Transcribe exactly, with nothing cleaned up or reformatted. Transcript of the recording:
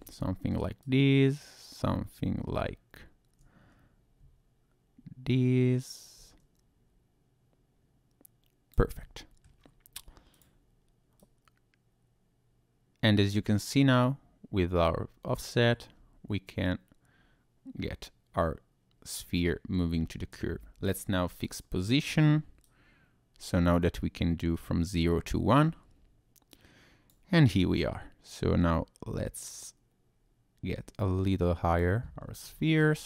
something like this, something like this. Perfect. And as you can see now, with our offset, we can get our sphere moving to the curve. Let's now fix position. So now that we can do from zero to one. And here we are. So now let's get a little higher our spheres.